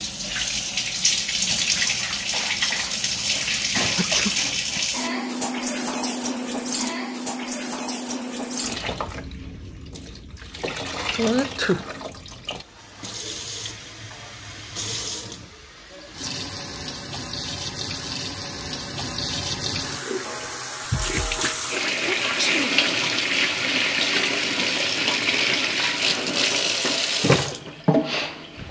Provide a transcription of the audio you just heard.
What?